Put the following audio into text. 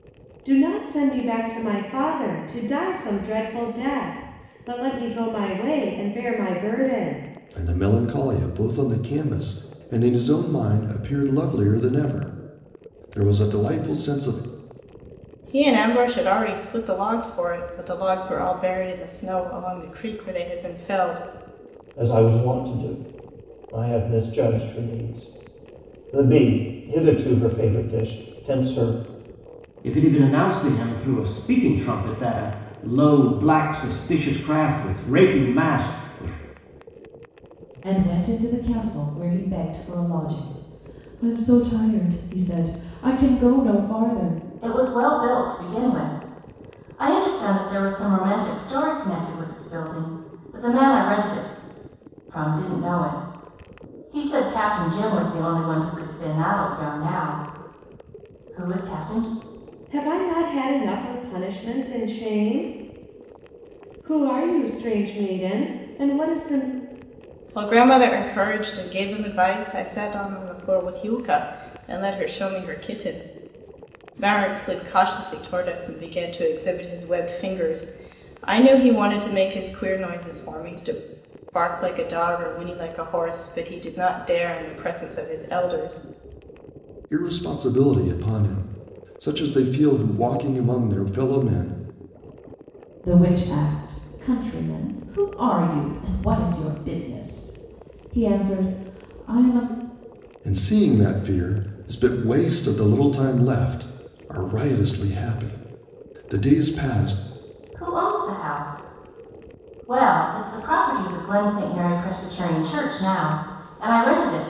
Do not send me back to my father to die some dreadful death, but let me go my way and bear my burden. And the Melancolia, both on the canvas and in his own mind, appeared lovelier than ever. There was a delightful sense of... He and Ambrose had already split the logs for it, but the logs were all buried in the snow along the creek where they had been felled. As I was wont to do, I have misjudged her needs. The bee, hitherto her favorite dish, tempts her. If it had been announced to him through a speaking trumpet that a low, black, suspicious craft with raking mast was... And went into the castle where he begged for a lodging. I'm so tired, he said. I can go no farther. It was well built to begin with. I understand that there was some romantic story connected with its building, but the man I rented it from didn't know it. He said Captain Jim was the only one who could spin that old yarn now. Who is Captain? Have I not had enough of punishment and shame? Who are you, strange maiden, and what is the... While grandmother encouraged and gave them advice, I sat down on the floor with Yulka and let her show me her kitten. Marek slid cautiously toward us and began to exhibit his webbed fingers. I knew he wanted to make his queer noises for me, to bark like a dog or whinny like a horse, but he did not dare in the presence of his elders. Irresponsibility upon him, such as they feel who, walking among their fellow men. The witch asked, Countryman, who are you, and what is your business? He answered, I am a... And seeing that fear, is but waste of the little time left, are riotously happy. The days passed. Who owns the house? Well, it's the property of the Glen St. Mary Presbyterian Church now, and I rented